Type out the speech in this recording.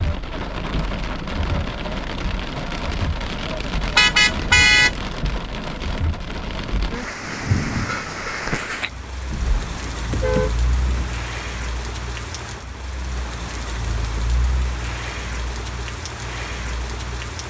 (no speech)